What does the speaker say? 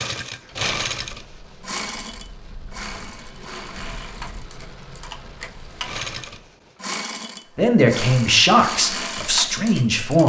Then there came sharks of strange forms.